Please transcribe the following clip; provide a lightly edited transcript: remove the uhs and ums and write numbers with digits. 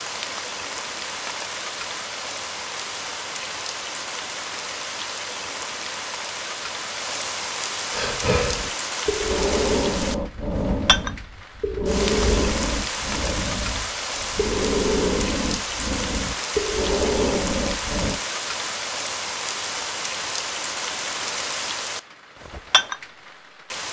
(no speech)